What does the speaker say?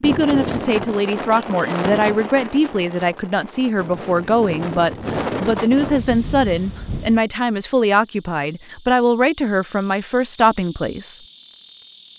Be good enough to say to Lady Throckmorton that I regret deeply that I could not see her before going, but the news has been sudden, and my time is fully occupied, but I will write to her from my first stopping place.